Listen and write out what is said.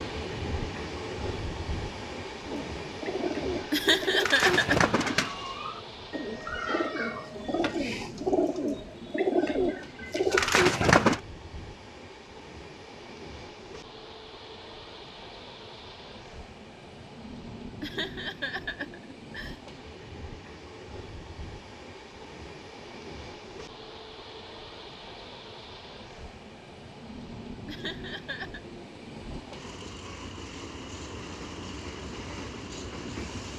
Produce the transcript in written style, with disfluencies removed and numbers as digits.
(no speech)